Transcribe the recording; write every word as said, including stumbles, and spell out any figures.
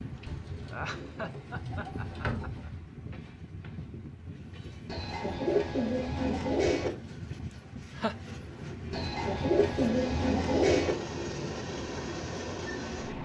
(no speech)